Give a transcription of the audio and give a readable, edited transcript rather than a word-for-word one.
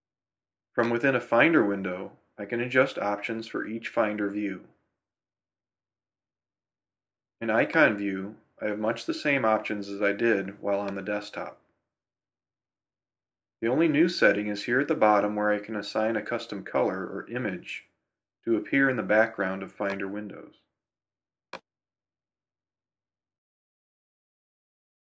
From within a Finder window, I can adjust options for each Finder view. In Icon View, I have much the same options as I did while on the desktop. The only new setting is here at the bottom where I can assign a custom color or image to appear in the background of Finder windows.